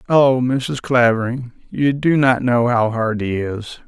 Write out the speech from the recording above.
Oh, Mrs. Clavering, you do not know how hard he is.